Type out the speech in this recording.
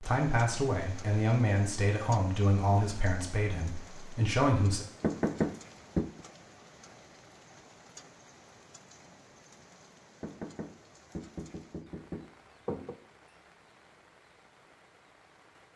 Time passed away, and the young man stayed at home doing all his parents bade him, and showing himself.